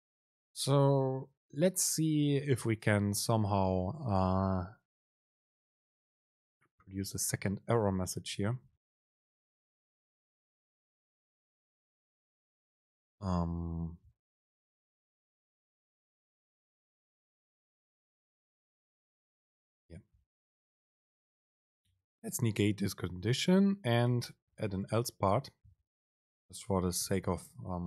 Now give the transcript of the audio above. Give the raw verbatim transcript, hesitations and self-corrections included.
So let's see if we can somehow uh, produce a second error message here. Um, yeah. Let's negate this condition and add an else part, just for the sake of um,